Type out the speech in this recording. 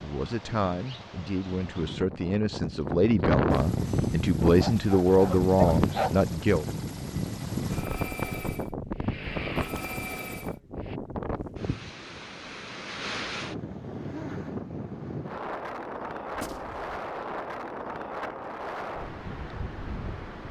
There was a time, indeed, when to assert the innocence of Lady Belmont and to blazon to the world the wrongs, not guilt.